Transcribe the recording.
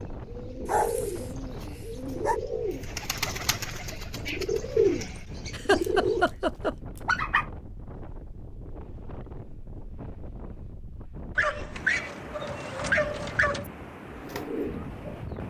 (no speech)